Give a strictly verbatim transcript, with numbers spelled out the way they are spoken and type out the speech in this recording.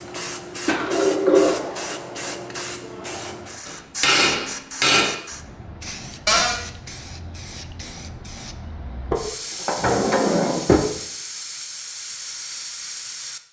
(no speech)